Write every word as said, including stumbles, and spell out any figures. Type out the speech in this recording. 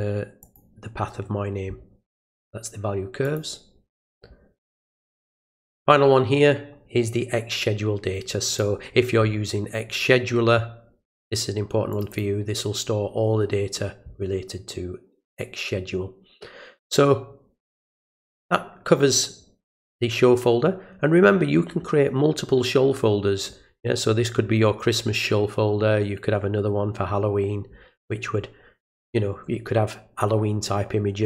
uh, the path of my name. That's the value curves. Final one here is the Xschedule data. So if you're using Xscheduler, this is an important one for you. This will store all the data related to Xschedule. So that covers the show folder. And remember, you can create multiple show folders. Yeah, so this could be your Christmas show folder. You could have another one for Halloween, which would, you know, you could have Halloween type images.